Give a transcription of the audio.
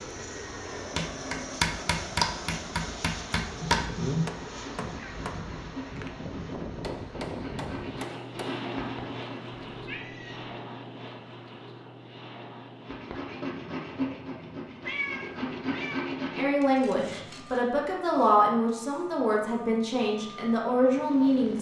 Language, but a book of the law in which some of the words had been changed and the original meanings